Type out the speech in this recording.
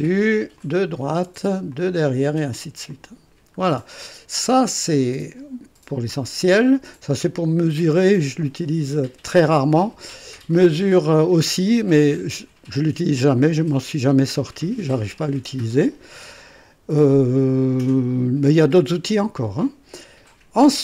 dessus, 2 droite, 2 derrière et ainsi de suite. Voilà, ça c'est pour l'essentiel, ça c'est pour mesurer, je l'utilise très rarement. Mesure aussi, mais je ne l'utilise jamais, je m'en suis jamais sorti, j'arrive pas à l'utiliser. Mais il y a d'autres outils encore. Hein. Ensuite,